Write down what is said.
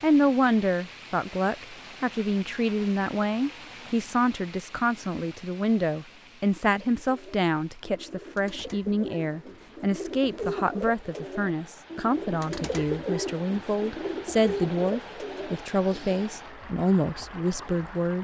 And no wonder, thought Gluck, after being treated in that way. He sauntered disconsolately to the window, and sat himself down to catch the fresh evening air, and escape the hot breath of the furnace. "Confidant of you, Mr. Wingfold," said the dwarf, with troubled face and almost whispered words.